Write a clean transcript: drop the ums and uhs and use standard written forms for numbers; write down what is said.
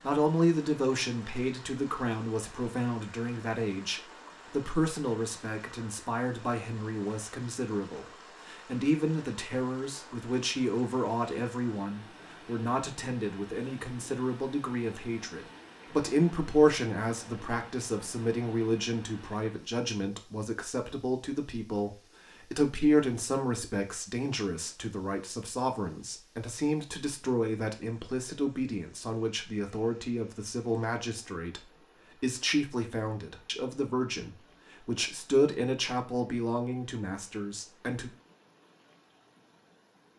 Not only the devotion paid to the crown was profound during that age, the personal respect inspired by Henry was considerable, and even the terrors with which he overawed everyone were not attended with any considerable degree of hatred. But in proportion as the practice of submitting religion to private judgment was acceptable to the people, it appeared in some respects dangerous to the rights of sovereigns, and seemed to destroy that implicit obedience on which the authority of the civil magistrate is chiefly founded, of the Virgin, which stood in a chapel belonging to masters, and to